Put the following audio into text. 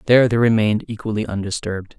There they remained equally undisturbed.